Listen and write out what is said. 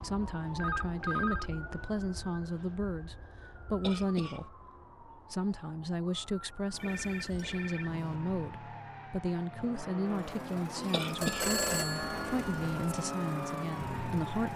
Sometimes I tried to imitate the pleasant songs of the birds, but was unable. Sometimes I wished to express my sensations in my own mode, but the uncouth and inarticulate sounds which broke down frightened me into silence again, and the heart